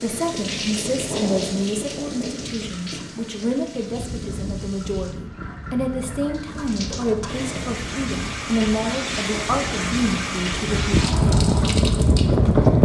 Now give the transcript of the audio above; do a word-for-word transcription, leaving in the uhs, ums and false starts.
The second consists in those municipal institutions which limit the despotism of the majority, and at the same time impart a taste for freedom and a knowledge of the art of being free to the people.